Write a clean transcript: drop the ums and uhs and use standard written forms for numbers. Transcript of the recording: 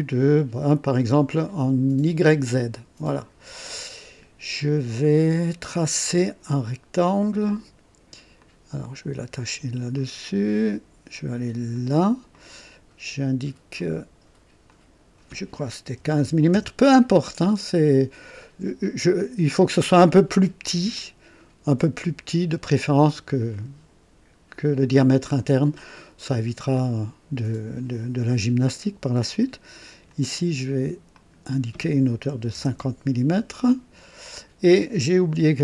de, par exemple, en YZ. Voilà. Je vais tracer un rectangle. Alors, je vais l'attacher là-dessus. Je vais aller là. J'indique, je crois que c'était 15 mm. Peu importe, hein, il faut que ce soit un peu plus petit de préférence que le diamètre interne. Ça évitera de la gymnastique par la suite. Ici, je vais indiquer une hauteur de 50 mm. Et j'ai oublié